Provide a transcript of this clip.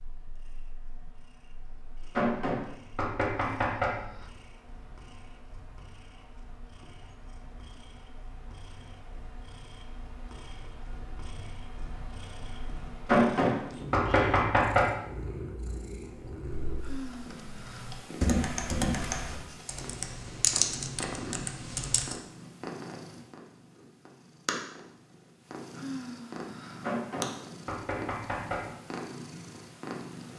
(no speech)